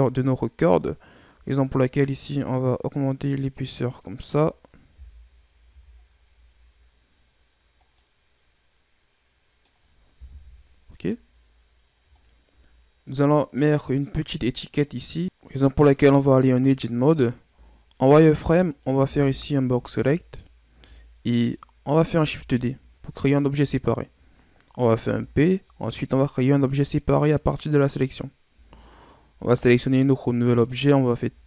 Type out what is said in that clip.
de nos records. Exemple pour laquelle ici on va augmenter l'épaisseur comme ça. Ok. Nous allons mettre une petite étiquette ici. Exemple pour laquelle on va aller en Edit Mode. En wireframe, on va faire ici un box select. Et on va faire un Shift D pour créer un objet séparé. On va faire un P. Ensuite on va créer un objet séparé à partir de la sélection. On va sélectionner notre nouvel objet, on va faire